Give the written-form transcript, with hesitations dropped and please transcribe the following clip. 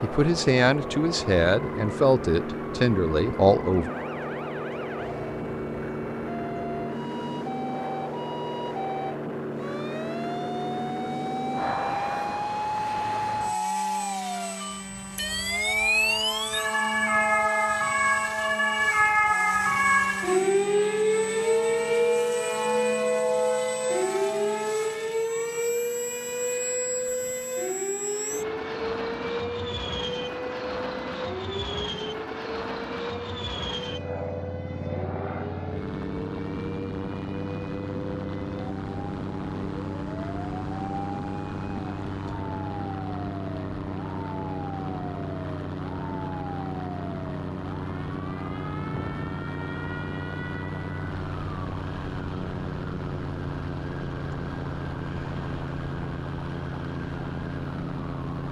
He put his hand to his head and felt it tenderly all over.